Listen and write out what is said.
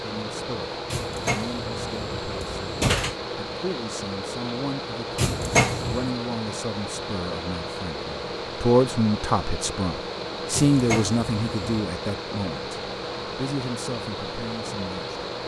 in the store. The man who scattered those cigarettes had clearly seen someone of a kind running along the southern spur of Mount Franklin, towards whom Top had sprung. Seeing there was nothing he could do at that moment, busied himself in preparing some lunch.